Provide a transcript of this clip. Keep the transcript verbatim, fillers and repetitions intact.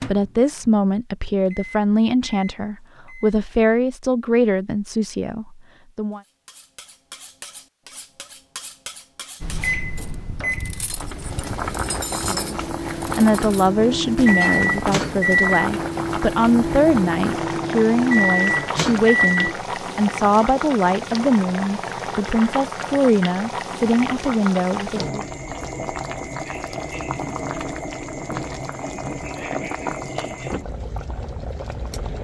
But at this moment appeared the friendly enchanter, with a fairy still greater than Soussio, the one. And that the lovers should be married without further delay. But on the third night, hearing a noise, she wakened, and saw by the light of the moon the Princess Florina sitting at the window with a